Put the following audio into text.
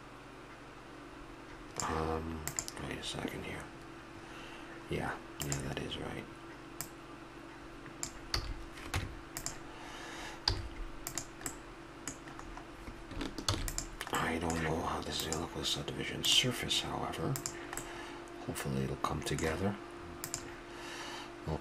Wait a second here. Yeah, that is right. I don't know how this is going to look with subdivision surface, however. Hopefully it'll come together.